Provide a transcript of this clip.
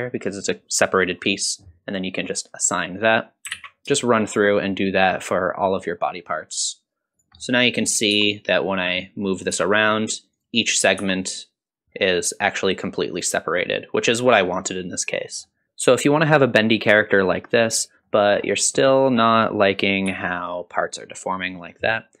because it's a separated piece, and then you can just assign that. Just run through and do that for all of your body parts. So now you can see that when I move this around, each segment is actually completely separated, which is what I wanted in this case. So if you want to have a bendy character like this, but you're still not liking how parts are deforming like that,